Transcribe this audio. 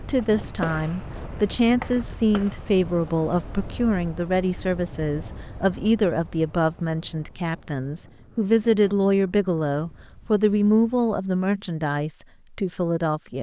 to this time, the chances seemed favorable of procuring the ready services of either of the above mentioned captains, who visited Lawyer Bigelow for the removal of the merchandise to Philadelphia.